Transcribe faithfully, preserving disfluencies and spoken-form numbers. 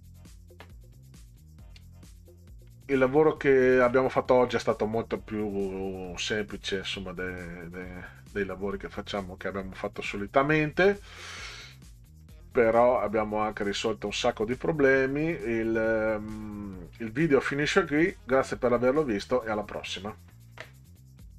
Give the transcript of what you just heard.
Il lavoro che abbiamo fatto oggi è stato molto più semplice, insomma, de- de- dei lavori che facciamo, che abbiamo fatto solitamente, però abbiamo anche risolto un sacco di problemi. Il, ehm, il video finisce qui, grazie per averlo visto e alla prossima.